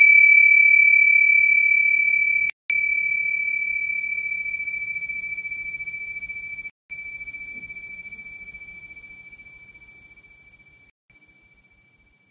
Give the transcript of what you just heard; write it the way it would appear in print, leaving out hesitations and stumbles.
(no speech)